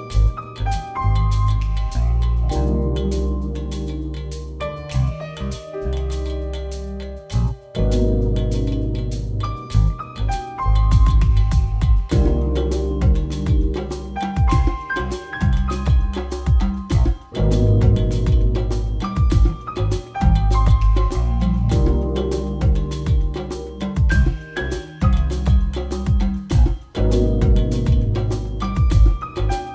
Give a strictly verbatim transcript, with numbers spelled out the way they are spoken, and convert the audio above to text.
(no speech)